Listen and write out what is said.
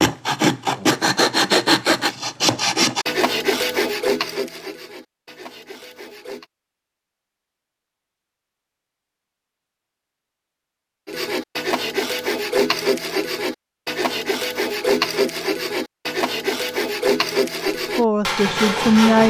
Forrester should come